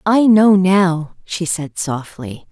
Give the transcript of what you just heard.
"I know now," she said softly.